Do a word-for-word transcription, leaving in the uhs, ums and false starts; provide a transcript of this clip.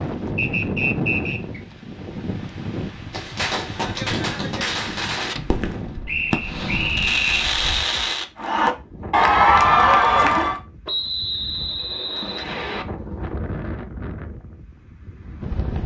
(no speech)